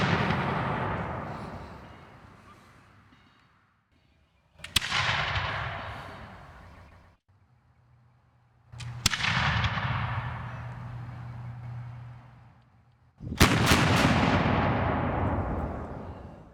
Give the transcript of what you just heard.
(no speech)